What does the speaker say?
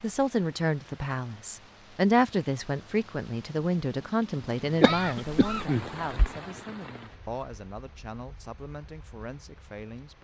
The Sultan returned to the palace, and after this went frequently to the window to contemplate and admire the wonderful palace of the Slimane. Or as another channel supplementing forensic failings